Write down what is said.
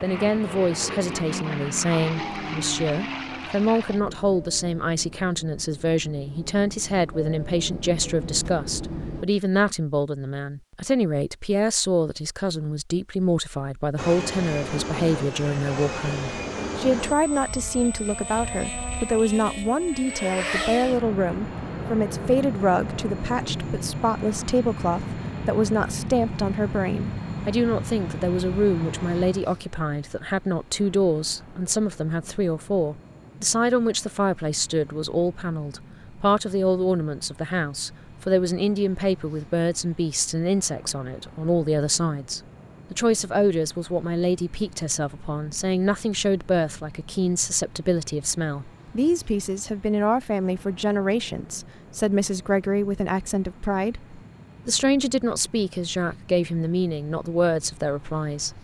Then again the voice hesitatingly, saying, "Monsieur?" Clement could not hold the same icy countenance as Virginie. He turned his head with an impatient gesture of disgust, but even that emboldened the man. At any rate, Pierre saw that his cousin was deeply mortified by the whole tenor of his behaviour during their walk home. She had tried not to seem to look about her, but there was not one detail of the bare little room, from its faded rug to the patched but spotless tablecloth, that was not stamped on her brain. I do not think that there was a room which my lady occupied that had not 2 doors, and some of them had 3 or 4. The side on which the fireplace stood was all panelled, part of the old ornaments of the house, for there was an Indian paper with birds and beasts and insects on it, on all the other sides. The choice of odours was what my lady piqued herself upon, saying nothing showed birth like a keen susceptibility of smell. "These pieces have been in our family for generations," said Mrs. Gregory with an accent of pride. The stranger did not speak as Jacques gave him the meaning, not the words, of their replies.